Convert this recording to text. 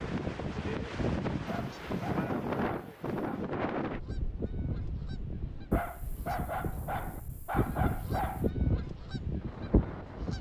(no speech)